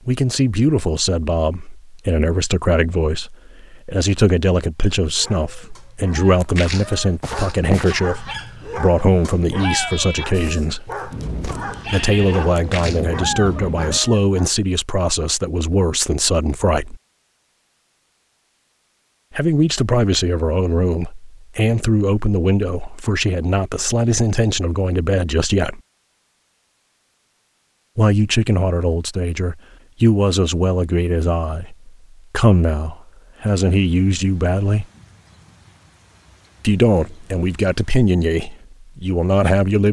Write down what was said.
"We can see beautiful," said Bob, in an aristocratic voice, as he took a delicate pinch of snuff and drew out the magnificent pocket handkerchief brought home from the East for such occasions. The tale of the Black Diamond had disturbed her by a slow, insidious process that was worse than sudden fright. Having reached the privacy of her own room, Anne threw open the window, for she had not the slightest intention of going to bed just yet. "Why, you chicken-hearted old stager, you was as well agreed as I. Come now, hasn't he used you badly? If you don't, and we've got to pinion ye, you will not have your liberty."